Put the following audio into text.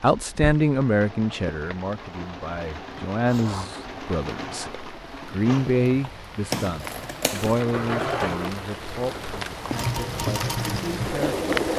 Outstanding American Cheddar, marketed by Joanna's Brothers. Green Bay, Wisconsin. Boiling with cream, the pulp